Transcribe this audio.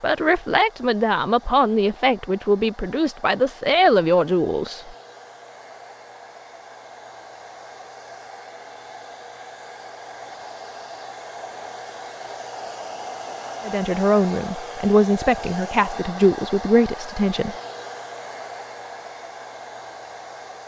but reflect, madame, upon the effect which will be produced by the sale of your jewels. Had entered her own room, and was inspecting her casket of jewels with the greatest attention.